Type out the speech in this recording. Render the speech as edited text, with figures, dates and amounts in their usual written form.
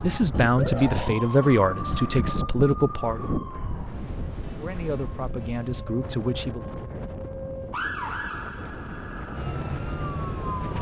This is bound to be the fate of every artist who takes his political party or any other propagandist group to which he belongs.